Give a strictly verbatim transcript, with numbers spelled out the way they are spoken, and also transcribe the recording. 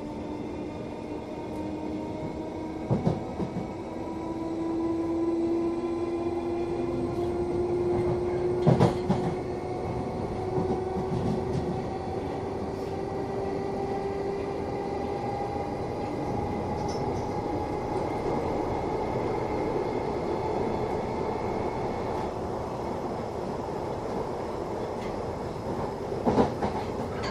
(no speech)